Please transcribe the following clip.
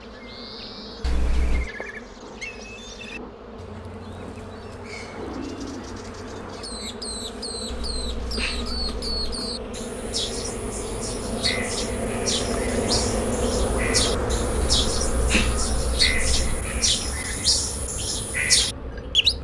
(no speech)